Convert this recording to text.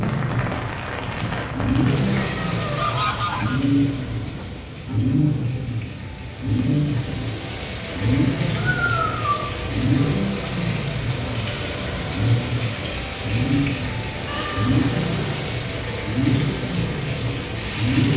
(no speech)